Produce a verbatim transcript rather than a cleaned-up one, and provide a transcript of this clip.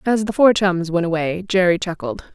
As the four chums went away, Jerry chuckled.